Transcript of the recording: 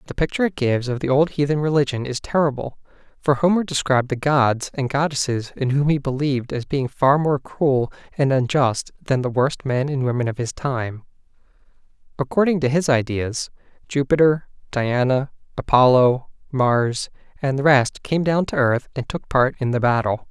The picture it gives of the old heathen religion is terrible, for Homer described the gods and goddesses in whom he believed as being far more cruel and unjust than the worst men and women of his time. According to his ideas, Jupiter, Diana, Apollo, Mars, and the rest came down to Earth and took part in the battle.